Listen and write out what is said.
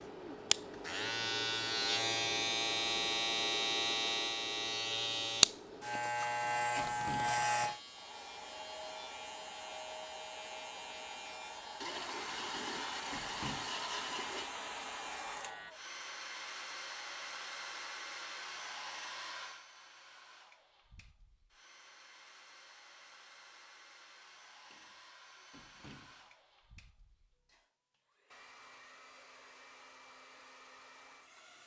(no speech)